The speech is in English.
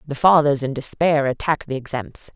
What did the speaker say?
The fathers in despair attack the exempts.